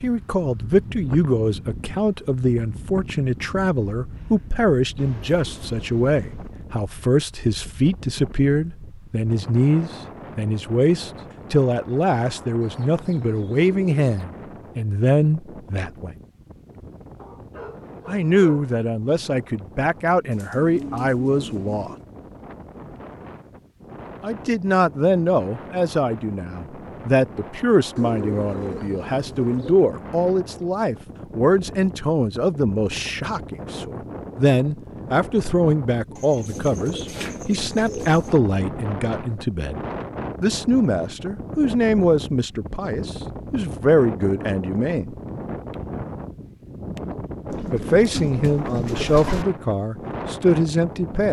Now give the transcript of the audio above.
He recalled Victor Hugo's account of the unfortunate traveler who perished in just such a way. How first his feet disappeared, then his knees, then his waist, till at last there was nothing but a waving hand, and then that way. I knew that unless I could back out in a hurry, I was lost. I did not then know, as I do now, that the purest-minded automobile has to endure all its life words and tones of the most shocking sort. Then, after throwing back all the covers, he snapped out the light and got into bed. This new master, whose name was Mr. Pious, was very good and humane. But facing him on the shelf of the car stood his empty pail.